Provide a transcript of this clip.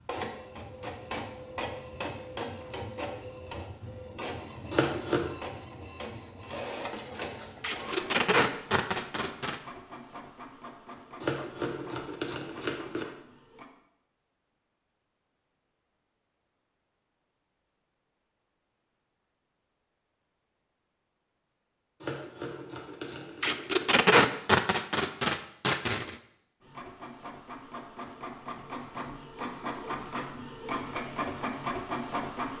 (no speech)